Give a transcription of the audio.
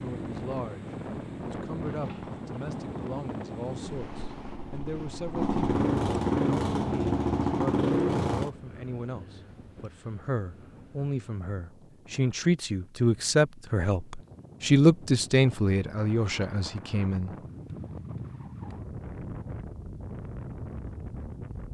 was large. It was cumbered up with domestic belongings of all sorts, and there were several people or from anyone else, but from her, only from her. She entreats you to accept her help. She looked disdainfully at Alyosha as he came in.